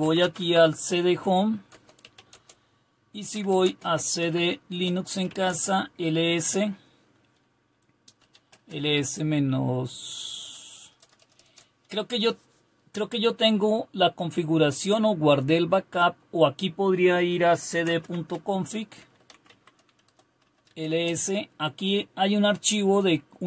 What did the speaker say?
Voy aquí al CD Home y si voy a CD Linux en casa, ls menos, creo que yo tengo la configuración o guardé el backup, o aquí podría ir a cd.config ls. Aquí hay un archivo de